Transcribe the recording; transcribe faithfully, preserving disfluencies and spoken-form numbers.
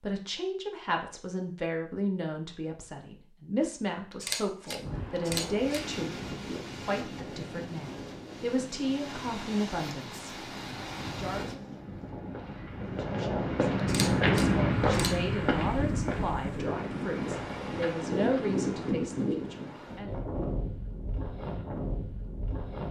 But a change of habits was invariably known to be upsetting, and Miss Mapp was hopeful that in a day or two he would be quite a different man. It was tea and coffee in abundance. Jars she made a moderate supply of dried fruits. There was no reason to face the future.